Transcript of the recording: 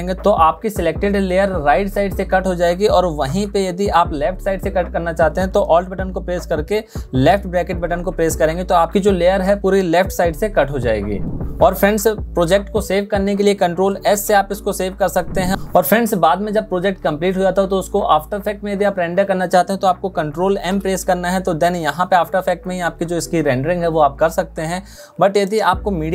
तो आपकी selected layer right side से कट हो जाएगी और वहीं पे यदि आप लेफ्ट साइड से कट करना चाहते हैं तो ऑल्ट बटन को प्रेस करके लेफ्ट ब्रैकेट बटन को प्रेस करेंगे तो आपकी जो लेयर है पूरी लेफ्ट साइड से कट हो जाएगी। और फ्रेंड्स प्रोजेक्ट को सेव करने के लिए कंट्रोल एस से आप इसको सेव कर सकते हैं। और फ्रेंड्स बाद में जब प्रोजेक्ट कंप्लीट हो जाता है तो उसको आफ्टर इफेक्ट में यदि आप रेंडर करना चाहते हैं तो आपको कंट्रोल एम प्रेस करना है, तो देन यहाँ पे आफ्टर इफेक्ट में ही आपकी जो इसकी रेंडरिंग है वो आप कर सकते हैं। बट यदि आपको